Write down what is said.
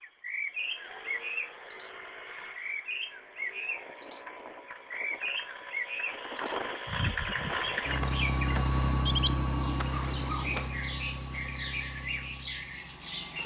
(no speech)